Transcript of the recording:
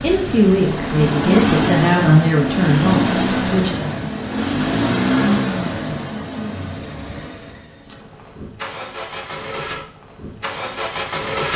In a few weeks, they began to set out on their return home, Wichita.